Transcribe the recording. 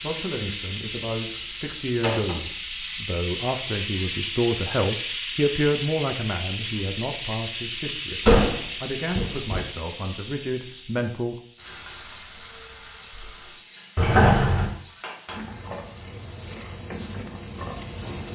Dr. Livingstone is about 60 years old, though after he was restored to health, he appeared more like a man who had not passed his 50th. I began to put myself under rigid mental